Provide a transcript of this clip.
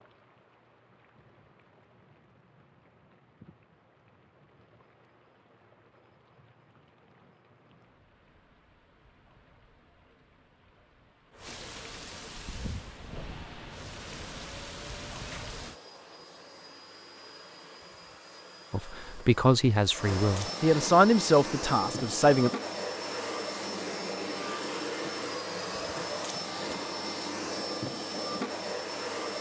Because he has free will. He had assigned himself the task of saving a...